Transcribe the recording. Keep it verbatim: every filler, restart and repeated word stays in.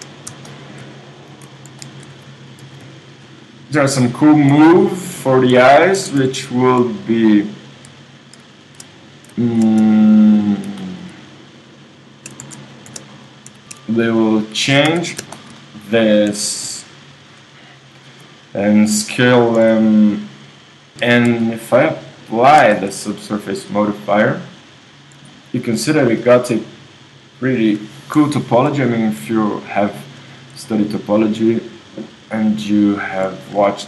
There's some cool move for the eyes, which will be mm, they will change this and scale them, and if I apply the subsurface modifier, you can see that we got a pretty cool topology. I mean, if you have studied topology and you have watched